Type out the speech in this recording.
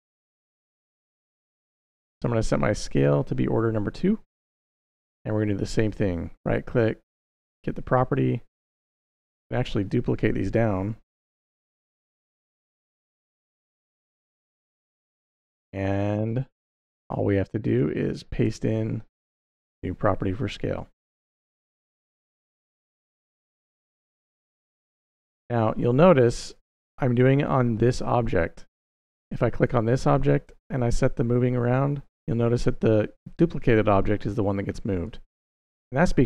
So I'm going to set my scale to be order number 2. And we're going to do the same thing. Right click, get the property, and actually duplicate these down. And all we have to do is paste in new property for scale. Now you'll notice I'm doing it on this object. If I click on this object and I set the moving around, you'll notice that the duplicated object is the one that gets moved. And that's because